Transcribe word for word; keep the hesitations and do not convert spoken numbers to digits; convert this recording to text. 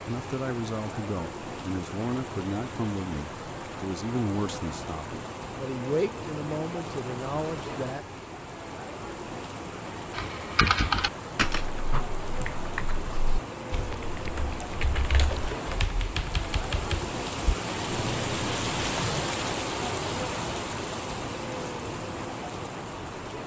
enough that I resolved to go, and as Lorna could not come with me, it was even worse than stopping. But he waked in a moment to the knowledge that